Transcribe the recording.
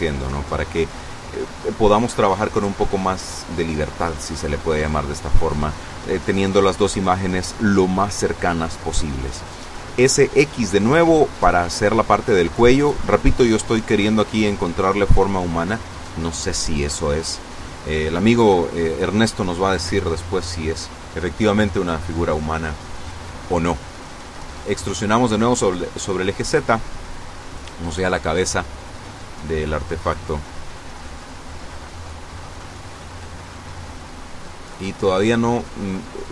¿no? Para que podamos trabajar con un poco más de libertad, si se le puede llamar de esta forma, teniendo las dos imágenes lo más cercanas posibles. SX de nuevo para hacer la parte del cuello. Repito, yo estoy queriendo aquí encontrarle forma humana. No sé si eso es. El amigo Ernesto nos va a decir después si es efectivamente una figura humana o no. Extrusionamos de nuevo sobre el eje Z. Vamos ya a la cabeza del artefacto. Y todavía no